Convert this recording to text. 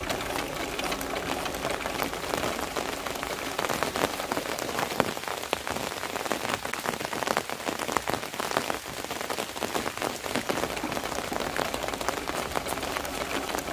(no speech)